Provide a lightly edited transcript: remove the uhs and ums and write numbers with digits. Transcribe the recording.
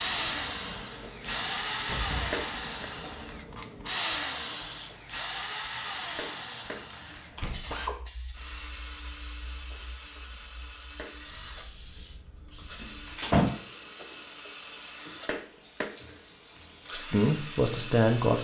Was the stand got